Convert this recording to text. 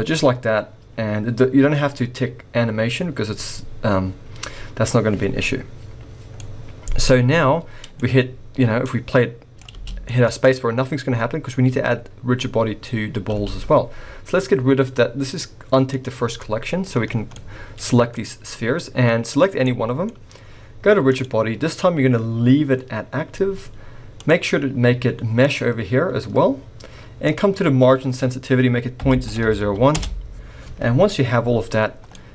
just like that. And you don't have to tick animation because it's that's not going to be an issue. So now we hit, if we hit our spacebar, nothing's going to happen because we need to add rigid body to the balls as well. So let's get rid of that. This is untick the first collection, so we can select these spheres and select any one of them. Go to rigid body. This time you're going to leave it at active. Make sure to make it mesh over here as well, and come to the margin sensitivity, make it 0.001. And once you have all of that,